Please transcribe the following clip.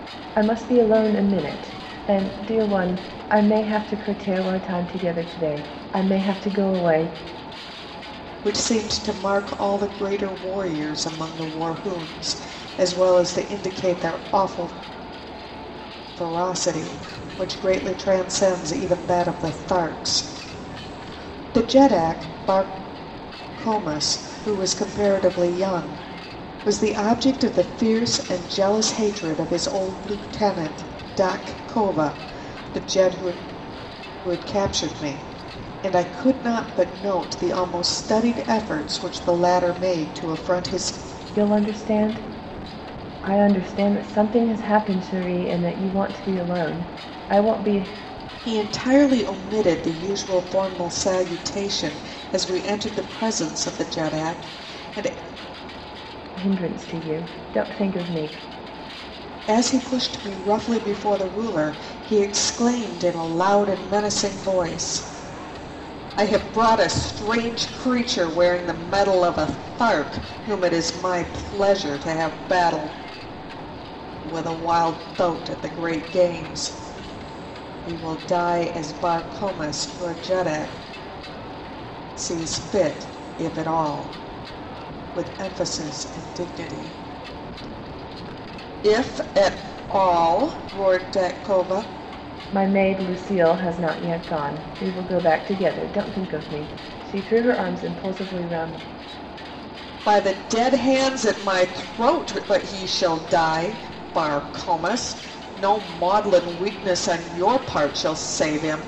I must be alone a minute. And, dear one, I may have to curtail our time together today. I may have to go away. Which seemed to mark all the greater warriors among the Warhoons, as well as to indicate their awful ferocity, which greatly transcends even that of the Tharks. The Jeddak, Barcomus, who was comparatively young, was the object of the fierce and jealous hatred of his old lieutenant, Dak Kova, the Jed who had captured me, and I could not but note the almost studied efforts which the latter made to affront his... You'll understand? I understand that something has happened, Cherie, and that you want to be alone. I won't be... He entirely omitted the usual formal salutation as we entered the presence of the Jeddak, and... hindrance to you. Don't think of me. As he pushed me roughly before the ruler, he exclaimed in a loud and menacing voice, I have brought a strange creature wearing the metal of a Thark, whom it is my pleasure to have battle with a wild thoat at the great games. He will die as Barcomus or Jeddak sees fit, if at all, with emphasis and dignity. If at all, roared Dak Kova. My maid Lucille has not yet gone. We will go back together. Don't think of me. She threw her arms impulsively round me. By the dead hands at my throat, but he shall die, Barcomus. No maudlin weakness on your part shall save him.